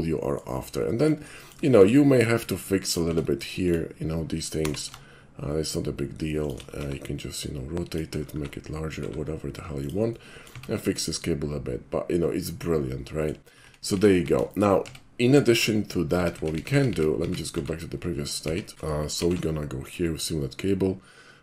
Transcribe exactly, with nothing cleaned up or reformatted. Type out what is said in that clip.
you are after. And then, you know, you may have to fix a little bit here, you know, these things. Uh, it's not a big deal. Uh, you can just, you know, rotate it, make it larger, whatever the hell you want, and fix this cable a bit. But, you know, it's brilliant, right? So there you go. Now, in addition to that, what we can do, let me just go back to the previous state. Uh, so we're gonna go here with simulate cable.